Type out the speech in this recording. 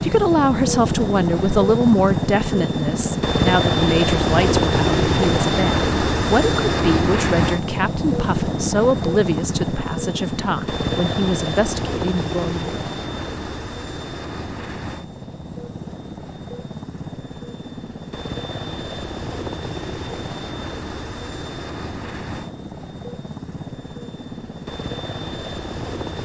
She could allow herself to wonder with a little more definiteness, now that the Major's lights were out and he was abed, what it could be which rendered Captain Puffin so oblivious to the passage of time when he was investigating the glowing world.